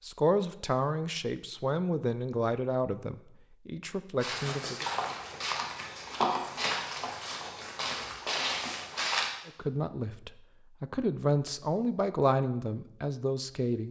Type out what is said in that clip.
Scores of towering shapes swam within and glided out of them, each reflecting the I could not lift. I could advance only by gliding them, as though skating.